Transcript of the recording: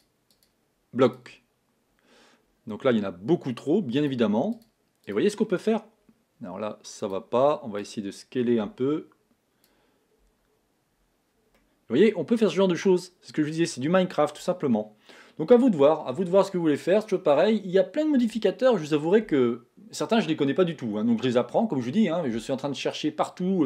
Bloc. Donc là, il y en a beaucoup trop, bien évidemment. Et vous voyez ce qu'on peut faire? Alors là, ça va pas. On va essayer de scaler un peu. Vous voyez, on peut faire ce genre de choses. C'est ce que je vous disais, c'est du Minecraft, tout simplement. Donc à vous de voir ce que vous voulez faire. C'est toujours pareil. Il y a plein de modificateurs. Je vous avouerai que certains, je ne les connais pas du tout. Hein, donc je les apprends, comme je vous dis. Hein, je suis en train de chercher partout